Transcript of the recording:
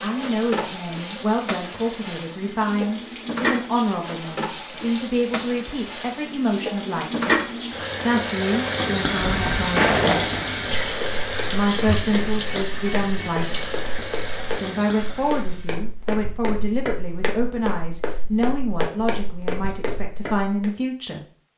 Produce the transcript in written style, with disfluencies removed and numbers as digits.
I know it's men, well-bred, cultivated, refined, even honorable men, seem to be able to repeat every emotion of life. Naturally, since I am what I am, my first impulse was to be done with life. So if I went forward with you, I went forward deliberately, with open eyes, knowing what, logically, I might expect to find in the future.